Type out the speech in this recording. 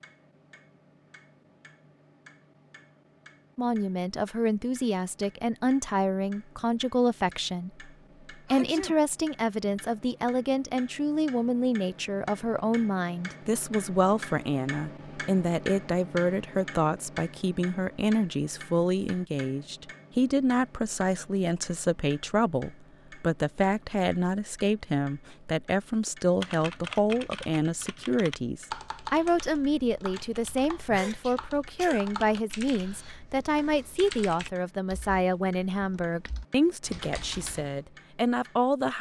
Monument of her enthusiastic and untiring conjugal affection, and interesting evidence of the elegant and truly womanly nature of her own mind. This was well for Anna, in that it diverted her thoughts by keeping her energies fully engaged. He did not precisely anticipate trouble, but the fact had not escaped him that Ephraim still held the whole of Anna's securities. I wrote immediately to the same friend for procuring by his means that I might see the author of the Messiah when in Hamburg. "Things to get," she said, "and of all the